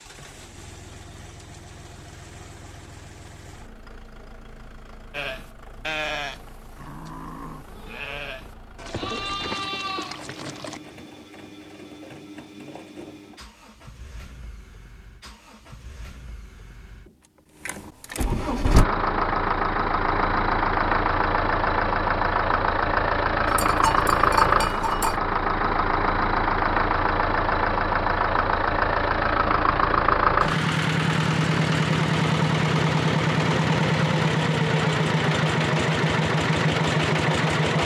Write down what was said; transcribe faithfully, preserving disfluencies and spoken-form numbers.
(no speech)